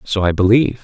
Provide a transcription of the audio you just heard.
So I believe